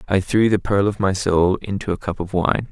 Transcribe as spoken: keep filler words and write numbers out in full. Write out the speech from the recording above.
I threw the pearl of my soul into a cup of wine.